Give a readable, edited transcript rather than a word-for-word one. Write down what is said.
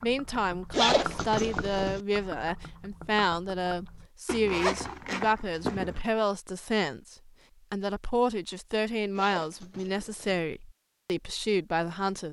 Meantime, Clark studied the river and found that a series of rapids made a perilous descent, and that a portage of 13 miles would be necessary to be pursued by the hunters.